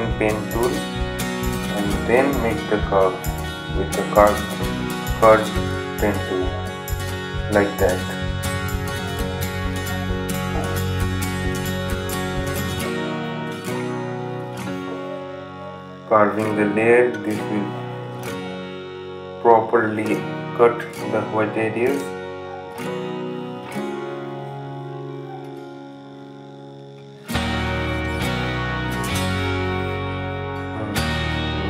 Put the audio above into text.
pen tool and then make the curve with the curved pen tool like that. Carving the layer, this will properly cut the white areas.